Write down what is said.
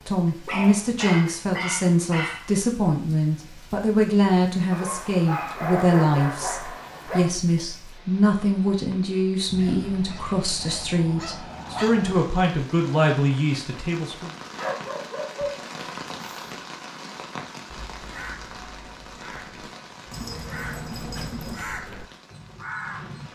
Tom and Mr. Jones felt a sense of disappointment, but they were glad to have escaped with their lives. Yes, miss. Nothing would induce me even to cross the street. Stir into a pint of good lively yeast a tablespoon.